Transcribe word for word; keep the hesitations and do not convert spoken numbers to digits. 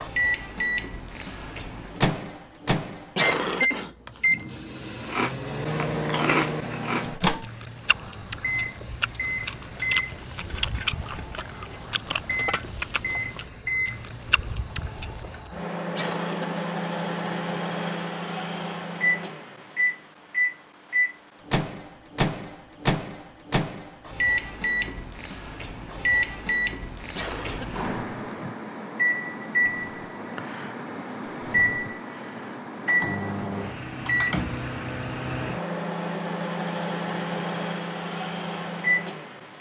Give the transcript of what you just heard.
(no speech)